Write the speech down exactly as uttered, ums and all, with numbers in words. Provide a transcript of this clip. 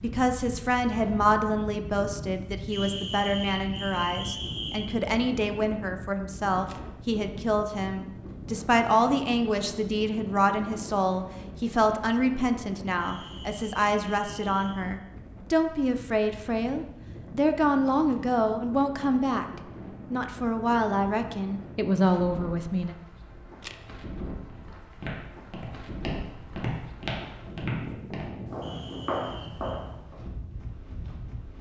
Because his friend had maudlinly boasted that he was the better man in her eyes, and could any day win her for himself, he had killed him. Despite all the anguish the deed had wrought in his soul, he felt unrepentant now, as his eyes rested on her. "Don't be afraid, Frale. They're gone long ago, and won't come back. Not for a while, I reckon." It was all over with me now.